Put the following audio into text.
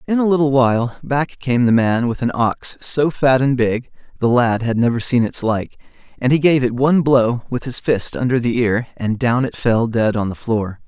In a little while, back came the man with an ox so fat and big, the lad had never seen its like, and he gave it one blow with his fist under the ear, and down it fell dead on the floor.